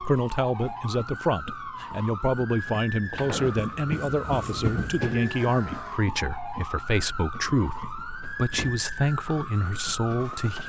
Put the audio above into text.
Colonel Talbot is at the front, and you'll probably find him closer than any other officer to the Yankee Army. Preacher, if her face spoke truth. But she was thankful in her soul to